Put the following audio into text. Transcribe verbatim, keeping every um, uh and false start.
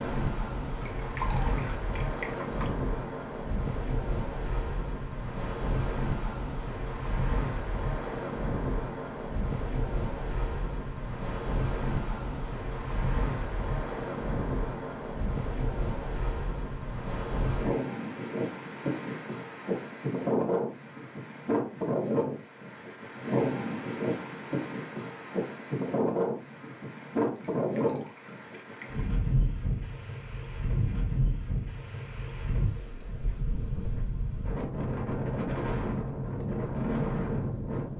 (no speech)